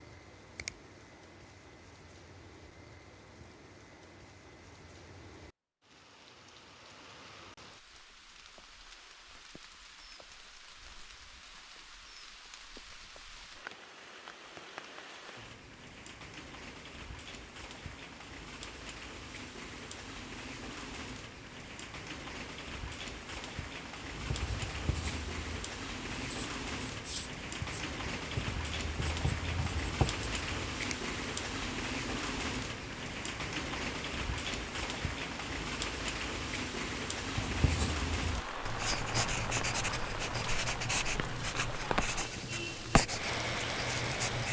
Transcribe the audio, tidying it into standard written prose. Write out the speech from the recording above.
(no speech)